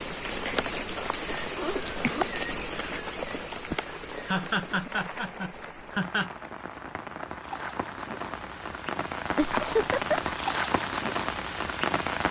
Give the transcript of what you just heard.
(no speech)